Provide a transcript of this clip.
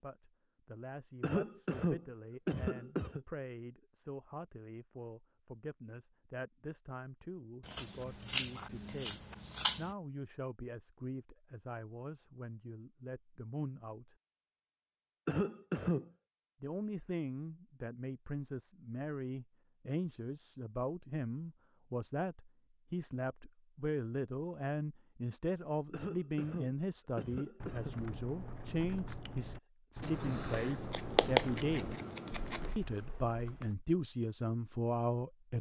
but the lassie wept so bitterly and prayed so heartily for forgiveness that this time too she got leave to say, "Now you shall be as grieved as I was when you let the moon out." The only thing that made Princess Mary anxious about him was that he slept very little, and instead of sleeping in his study as usual, changed his sleeping place every day. Heated by enthusiasm for our